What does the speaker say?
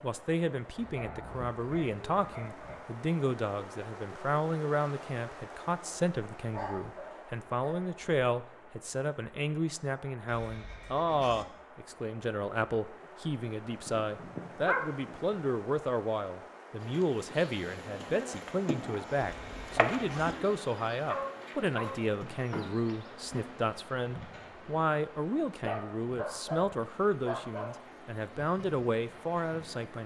Whilst they had been peeping at the corroboree and talking, the dingo dogs that had been prowling around the camp had caught scent of the kangaroo, and following the trail, had set up an angry snapping and howling. "Ah!" exclaimed General Apple, heaving a deep sigh. "That would be plunder worth our while." The mule was heavier and had Betsy clinging to his back, so we did not go so high up. "What an idea of a kangaroo," sniffed Dot's friend. "Why, a real kangaroo would have smelt or heard those humans, and have bounded away far out of sight by